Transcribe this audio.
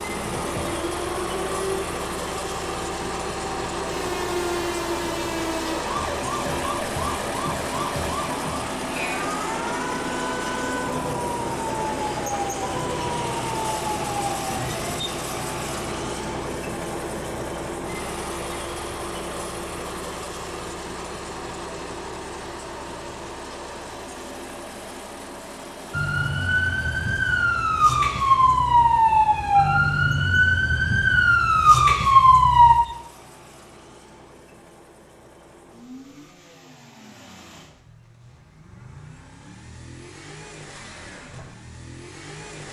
(no speech)